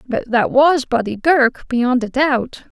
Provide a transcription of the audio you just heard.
But that was Buddy Girk, beyond a doubt.